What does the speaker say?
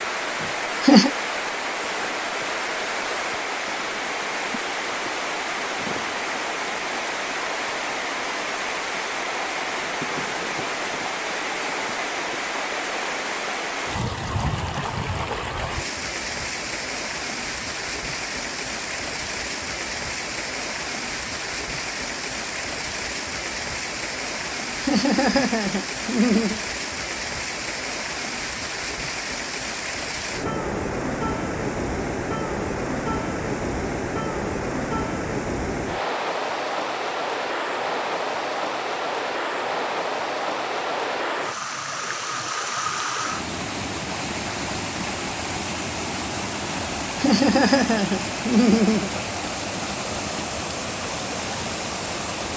(no speech)